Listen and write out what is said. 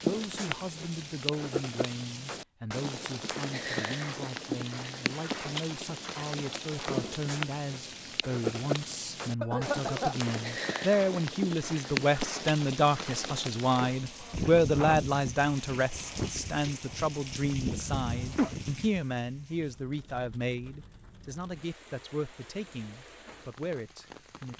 Those who husbanded the golden grain, and those who harnessed the winds like rain, like to no such harriets earth are turned as, buried once, men want dug up again. There, when hueless is the west, and the darkness hushes wide, where the lad lies down to rest, stands the troubled dream beside. And here, man, here's the wreath I've made. 'Tis not a gift that's worth the taking, but wear it in its